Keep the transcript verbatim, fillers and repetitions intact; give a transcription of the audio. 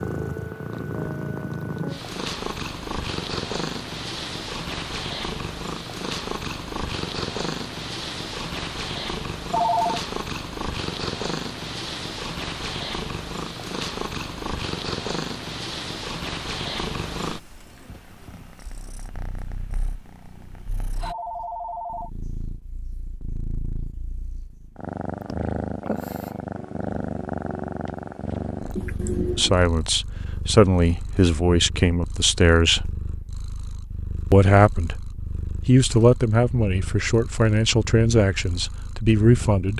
Silence. Suddenly, his voice came up the stairs. What happened? He used to let them have money for short financial transactions to be refunded